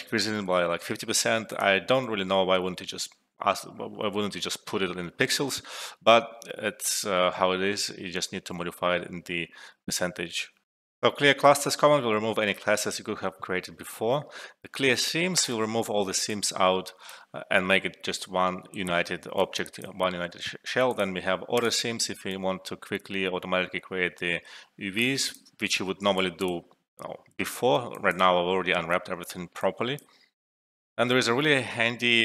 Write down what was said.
increasing it by like 50%. I don't really know why wouldn't you just put it in the pixels, but it's how it is. You just need to modify it in the percentage. So clear clusters command will remove any classes you could have created before. The clear seams will remove all the seams out and make it just one united object, one united shell. Then we have auto seams if you want to quickly automatically create the UVs, which you would normally do before. Right now I've already unwrapped everything properly. And there is a really handy